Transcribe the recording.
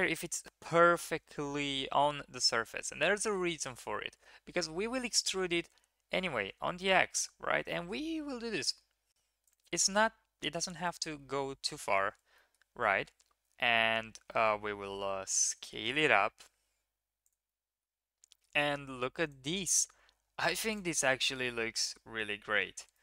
if it's perfectly on the surface, and there's a reason for it, because we will extrude it anyway on the X, right? And we will do this. It doesn't have to go too far, right? And we will scale it up. And look at this. I think this actually looks really great.